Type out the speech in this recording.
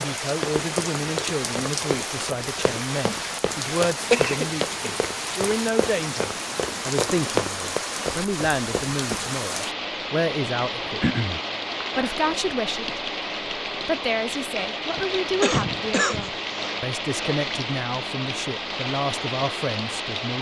Zuko ordered the women and children in a group beside the chained men, whose words didn't reach me. We're in no danger. I was thinking, when we land at the moon tomorrow, where is our equipment? But if God should wish it. But there, as you say, what will we do without the Emperor? It's disconnected now from the ship. The last of our friends stood near.